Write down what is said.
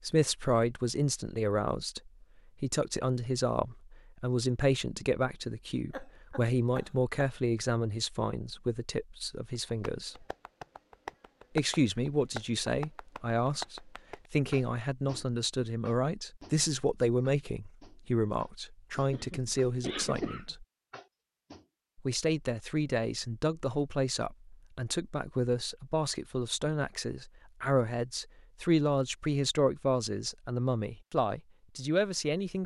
Smith's pride was instantly aroused. He tucked it under his arm and was impatient to get back to the cube, where he might more carefully examine his finds with the tips of his fingers. "Excuse me, what did you say?" I asked, thinking I had not understood him aright. "This is what they were making," he remarked, trying to conceal his excitement. We stayed there 3 days and dug the whole place up, and took back with us a basket full of stone axes, arrowheads, 3 large prehistoric vases, and the mummy. Fly, did you ever see anything